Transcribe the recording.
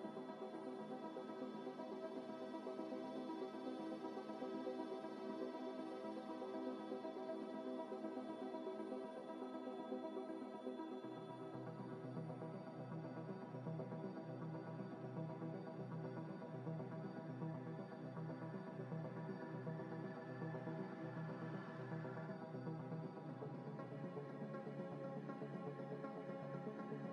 (no speech)